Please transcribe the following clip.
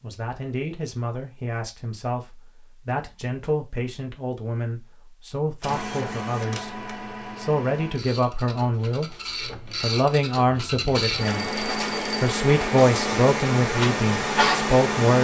Was that indeed his mother, he asked himself, that gentle, patient old woman, so thoughtful for others, so ready to give up her own will? Her loving arm supported him; her sweet voice, broken with weeping, spoke words